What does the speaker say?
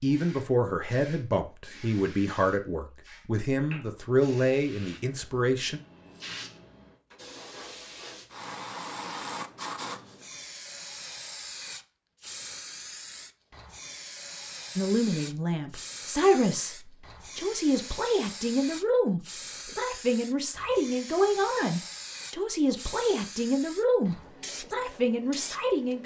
Even before her head had bumped, he would be hard at work. With him, the thrill lay in the inspiration an illuminating lamp. Cyrus! Josie is play-acting in the room, laughing and reciting and going on. Josie is play-acting in the room, laughing and reciting and